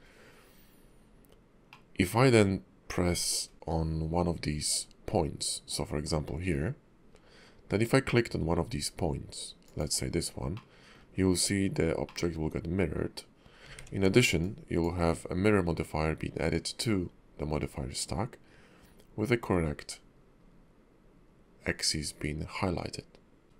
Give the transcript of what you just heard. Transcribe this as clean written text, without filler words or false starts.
If I then press on one of these points, so for example here, then if I clicked on one of these points, let's say this one, you will see the object will get mirrored. In addition, you will have a mirror modifier being added to the modifier stack with the correct axis being highlighted.